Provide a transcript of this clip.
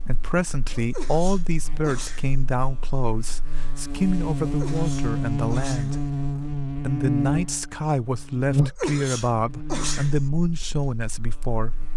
and presently all these birds came down close, skimming over the water and the land. And the night sky was left clear above, and the moon shone as before.